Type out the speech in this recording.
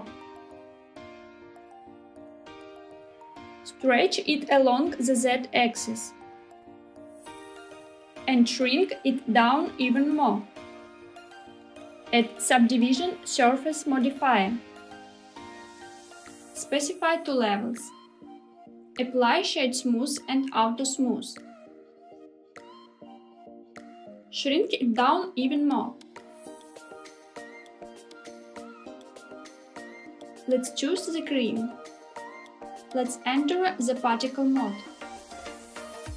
Stretch it along the Z-axis and shrink it down even more. Add subdivision surface modifier. Specify 2 levels. Apply Shade Smooth and Auto Smooth. Shrink it down even more. Let's choose the cream. Let's enter the particle mode.